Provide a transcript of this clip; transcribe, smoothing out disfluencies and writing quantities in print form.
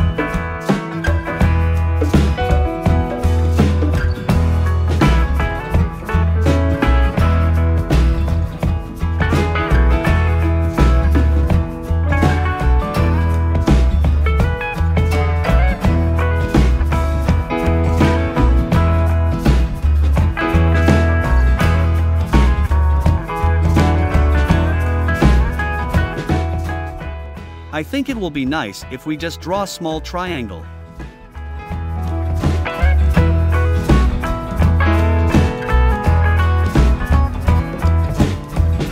I think it will be nice if we just draw a small triangle.